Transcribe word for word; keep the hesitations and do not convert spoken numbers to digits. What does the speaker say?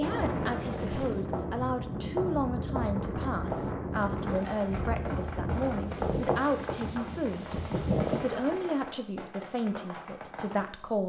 He had, as he supposed, allowed too long a time to pass after an early breakfast that morning without taking food. He could only attribute the fainting fit to that cause.